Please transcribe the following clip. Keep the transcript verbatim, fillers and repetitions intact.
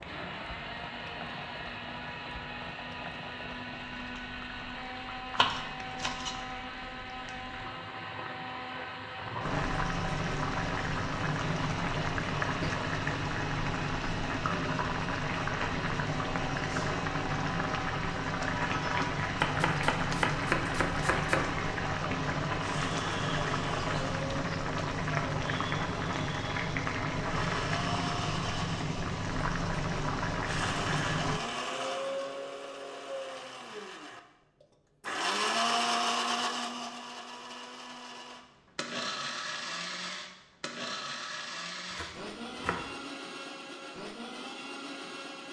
(no speech)